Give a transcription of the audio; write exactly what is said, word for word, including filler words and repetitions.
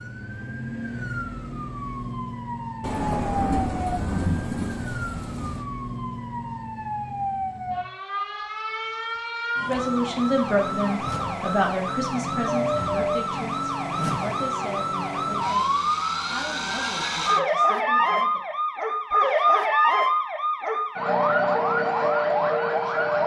Resolutions and broke them about their Christmas present and birthday treats and what they said and what they did. I would love it if you just simply did it.